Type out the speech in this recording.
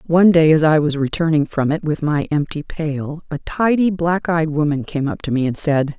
One day as I was returning from it with my empty pail, a tidy black-eyed woman came up to me and said,